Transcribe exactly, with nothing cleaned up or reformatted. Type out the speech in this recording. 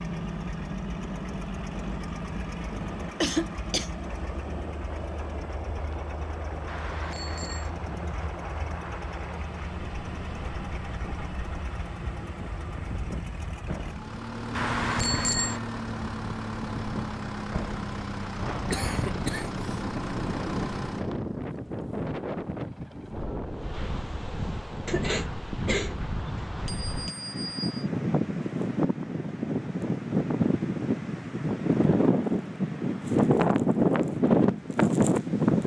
(no speech)